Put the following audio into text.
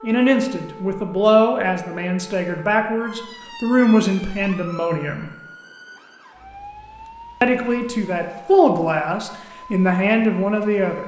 In an instant, with the blow, as the man staggered backwards, the room was in pandemonium. Medically to that full glass in the hand of one of the others.